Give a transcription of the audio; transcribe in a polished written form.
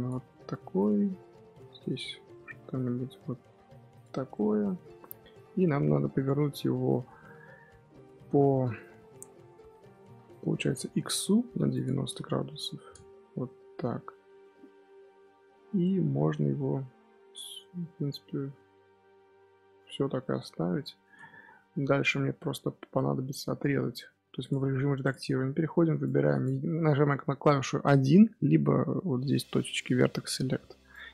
Вот такой. Здесь что-нибудь вот такое. И нам надо повернуть его по, получается, иксу на 90 градусов. Вот так. И можно его, в принципе, все так и оставить. Дальше мне просто понадобится отрезать. То есть мы в режим редактирования переходим, выбираем, нажимаем на клавишу 1, либо вот здесь точечки Vertex Select.